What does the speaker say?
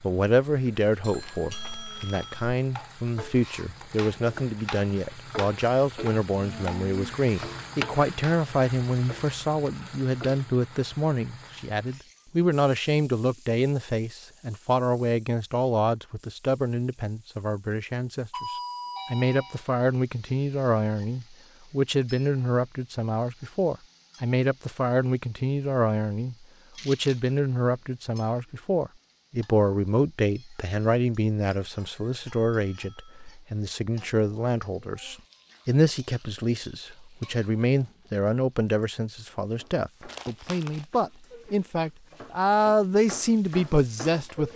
But whatever he dared hope for in that kind from the future, there was nothing to be done yet, while Giles Winterbourne's memory was green. "It quite terrified him when he first saw what you had done to it this morning," she added. "We were not ashamed to look day in the face, and fought our way against all odds with the stubborn independence of our British ancestors. I made up the fire and we continued our ironing, which had been interrupted some hours before. It bore a remote date, the handwriting being that of some solicitor or agent, and the signature of the landholders. In this he kept his leases, which had remained there unopened ever since his father's death. So plainly, but, in fact, they seem to be possessed with